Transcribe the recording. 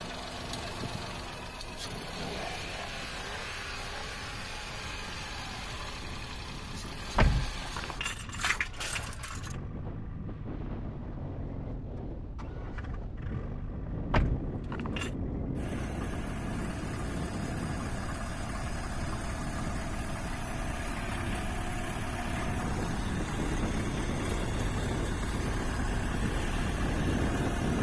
(no speech)